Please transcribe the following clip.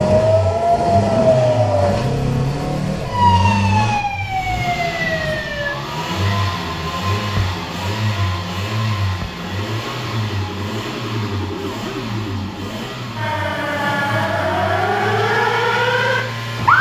(no speech)